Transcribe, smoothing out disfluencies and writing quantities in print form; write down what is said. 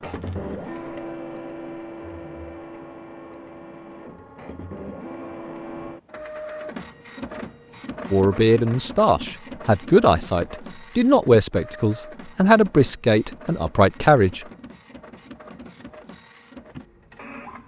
Wore a beard and moustache, had good eyesight, did not wear spectacles, and had a brisk gait and upright carriage.